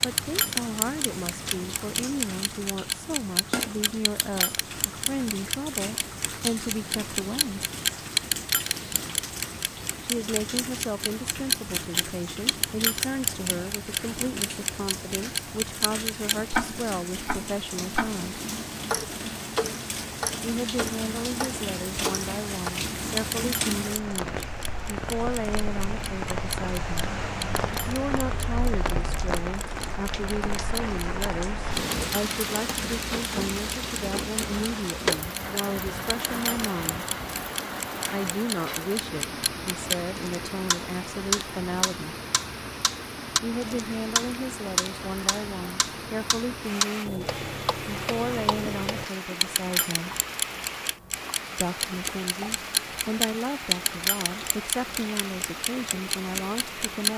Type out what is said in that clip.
But think how hard it must be for anyone to want so much to be near a friend in trouble and to be kept away. She is making herself indispensable to the patient, and he turns to her with a completeness of confidence which causes her heart to swell with professional pride. He had been handling his letters one by one, carefully fingering each, before laying it on the table beside him. "You are not tired, Miss Joy, after reading so many letters. I should like to become answer to that one immediately, while it is fresh in my mind." "I do not wish it," he said in a tone of absolute finality. He had been handling his letters one by one, carefully fingering each, before laying it on the table beside him. "Dr. Mackenzie, and I love Dr. Robb, excepting on those occasions when I long to pick him up